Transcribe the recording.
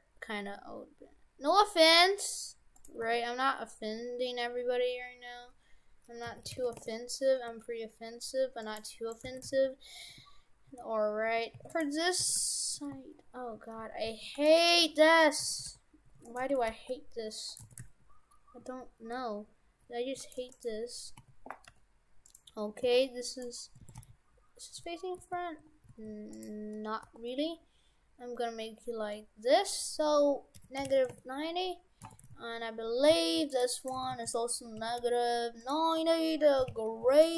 kind of old. No offense, right? I'm not offending everybody right now. I'm not too offensive. I'm pretty offensive, but not too offensive. Alright, for this side. Oh god, I hate this. Why do I hate this? I don't know. I just hate this. Okay, this is facing front. Not really. I'm gonna make it like this. So -90. And I believe this one is also -90 degree.